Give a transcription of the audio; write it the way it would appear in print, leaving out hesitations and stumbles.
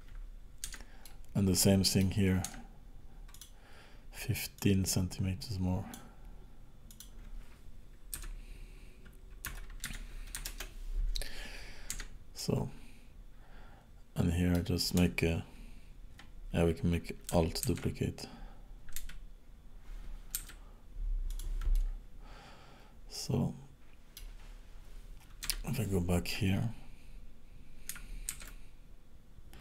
And the same thing here, 15 centimeters more. So, and here I just make a, yeah, we can make alt duplicate. So if I go back here,